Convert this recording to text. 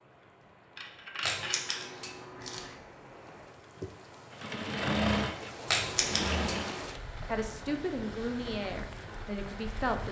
Had a stupid and gloomy air that it could be felt